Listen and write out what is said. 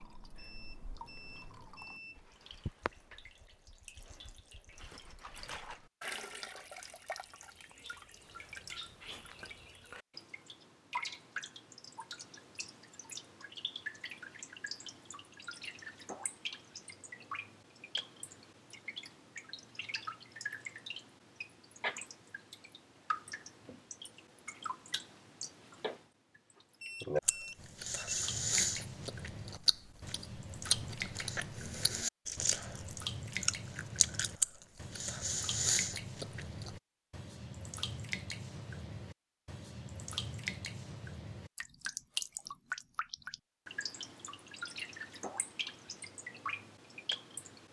(no speech)